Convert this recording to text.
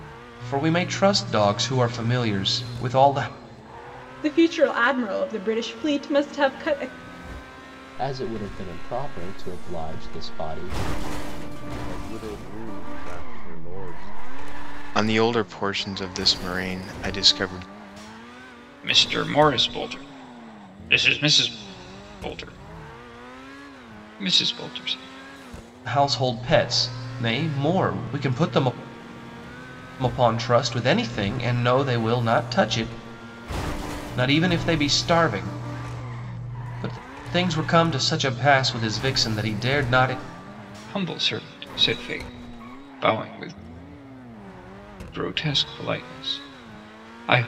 For we may trust dogs who are familiars with all the... The future admiral of the British fleet must have cut a... As it would have been improper to oblige this body. On the older portions of this moraine, I discovered... Mr. Morris Boulter. This is Mrs. Boulter. Mrs. Boulter's. Household pets. Nay, more. We can put them upon trust with anything and know they will not touch it. Not even if they be starving. But things were come to such a pass with his vixen that he dared not... Humble servant, said Fate, bowing with grotesque politeness.